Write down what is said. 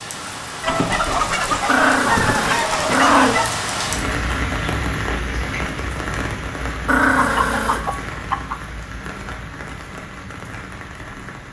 (no speech)